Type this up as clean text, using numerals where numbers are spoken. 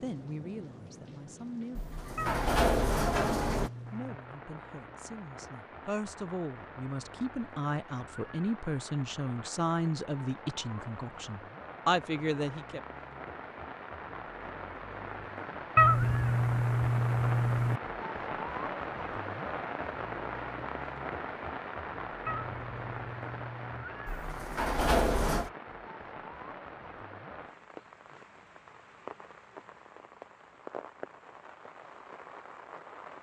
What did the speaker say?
Then we realized that my son knew. No one had been hurt seriously. First of all, we must keep an eye out for any person showing signs of the itching concoction. I figure that he kept...